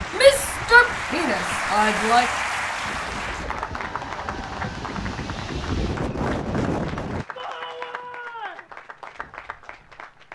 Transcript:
Mr. Penis, I'd like...